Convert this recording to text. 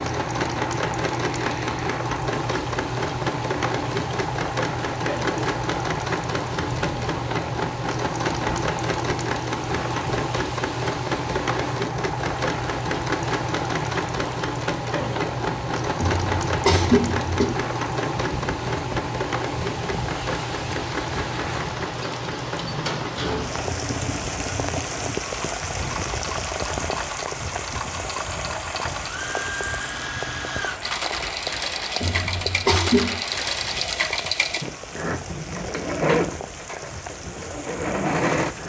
(no speech)